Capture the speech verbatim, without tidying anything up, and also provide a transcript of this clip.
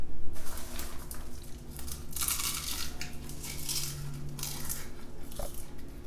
(no speech)